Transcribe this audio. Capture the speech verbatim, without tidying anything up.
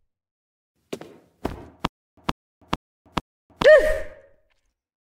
(no speech)